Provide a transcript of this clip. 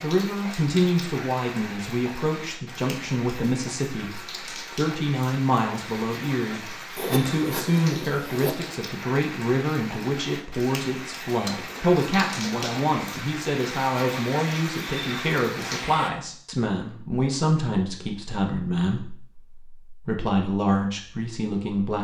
The river continues to widen as we approach the junction with the Mississippi, 39 miles below Erie, and to assume the characteristics of the great river into which it pours its flood. I told the captain what I wanted, and he said as how I was more use at taking care of the supplies. "Yes, ma'am, we sometimes keeps tavern, ma'am," replied a large, greasy-looking black